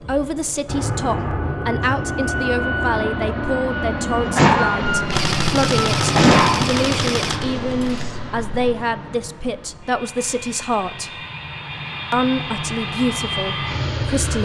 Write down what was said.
Over the city's top and out into the oval valley they poured their torrents of light, flooding it, polluting it even as they had this pit that was the city's heart. Utterly beautiful, crystalline.